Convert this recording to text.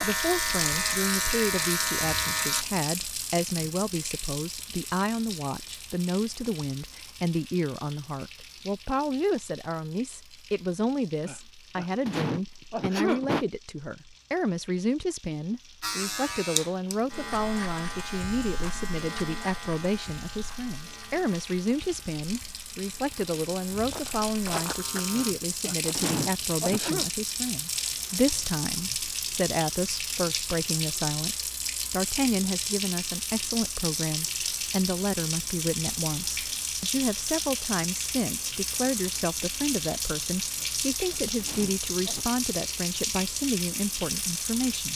The four friends, during the period of these two absences, had, as may well be supposed, the eye on the watch, the nose to the wind, and the ear on the heart. "Well, pardieu," said Aramis, "it was only this. I had a dream, and I related it to her." Aramis resumed his pen, reflected a little, and wrote the following lines, which he immediately submitted to the approbation of his friends. Aramis resumed his pen, reflected a little, and wrote the following lines, which he immediately submitted to the approbation of his friends. "This time," said Athos, first breaking the silence, "D'Artagnan has given us an excellent programme, and the letter must be written at once. As you have several times since declared yourself the friend of that person, he thinks it his duty to respond to that friendship by sending you important information.